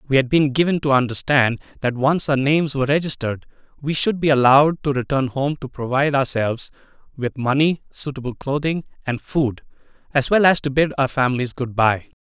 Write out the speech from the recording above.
We had been given to understand that once our names were registered, we should be allowed to return home to provide ourselves with money, suitable clothing, and food, as well as to bid our families goodbye.